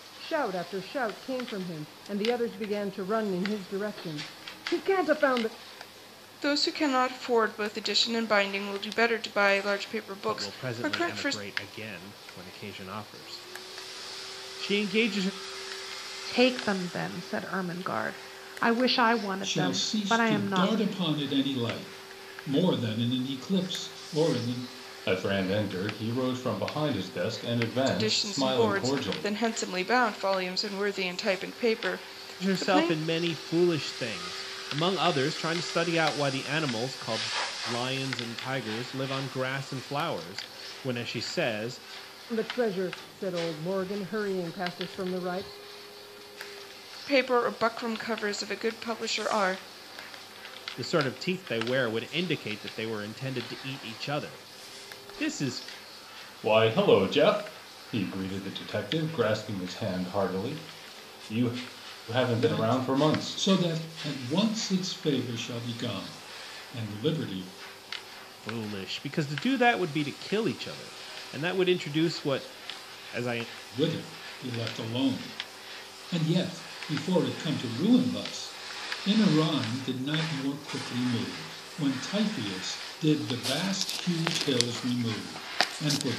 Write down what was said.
Shout after shout came from him, and the others began to run in his direction. "He can't have found it!" Those who cannot afford both edition and binding will do better to buy large paper books. But will presently emigrate again when occasion offers. She engages in... "Take them, then," said Ermengarde. "I wish I wanted them, but I am not." Shall cease to dart upon it any light, more than in an eclipse, or in an... As Rand entered, he rose from behind his desk and advanced, editions smiling and boards, cordially. Then handsomely bound volumes unworthy in type and paper. Herself in many foolish things, among others trying to study out why the animals, called lions and tigers, live on grass and flowers, when, as she says... "The treasure," said old Morgan, hurrying past us from the right. Paper or buckram covers of a good publisher are... The sort of teeth they wear would indicate that they were intended to eat each other. This is... "Why, hello, Jeff," he greeted the detective, grasping his hand heartily. You haven't been around for months." "So that at once its favor shall be gone, and liberty..." Foolish, because to do that would be to kill each other, and that would introduce what, as I... "Whither be left alone. And yet, before it come to ruin thus, in Iran did not more quickly move, when Typhoeus did the vast huge hills remove, and for